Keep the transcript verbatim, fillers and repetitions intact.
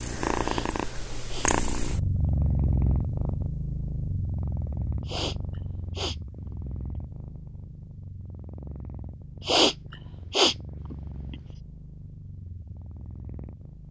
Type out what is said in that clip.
(no speech)